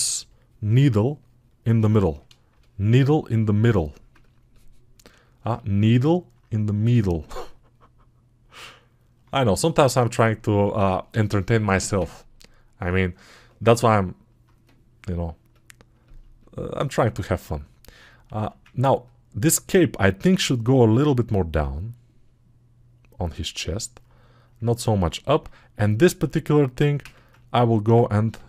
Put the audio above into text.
S, needle in the middle. Needle in the middle. Needle in the middle. I know, sometimes I'm trying to entertain myself. I mean, that's why I'm, you know, I'm trying to have fun. Now, this cape, I think, should go a little bit more down on his chest. Not so much up. And this particular thing, I will go and